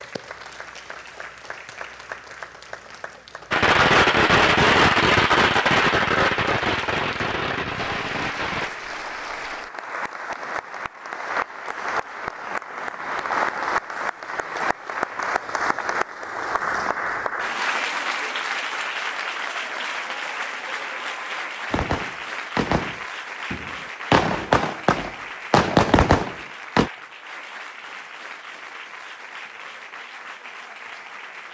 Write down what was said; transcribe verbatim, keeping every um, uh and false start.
(no speech)